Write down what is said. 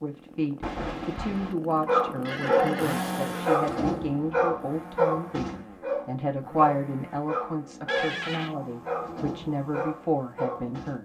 swift feet. The two who watched her were convinced that she had regained her old-time vigor and had acquired an eloquence of personality which never before had been hers.